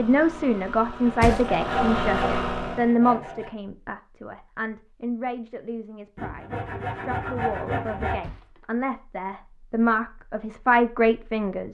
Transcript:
I'd no sooner got inside the gate and shut it than the monster came back to her, and, enraged at losing his pride, struck the wall above the gate, and left there the mark of his 5 great fingers.